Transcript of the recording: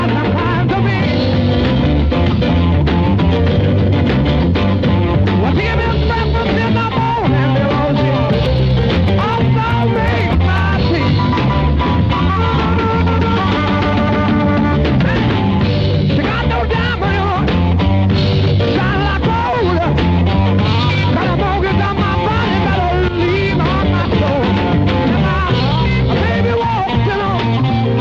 (no speech)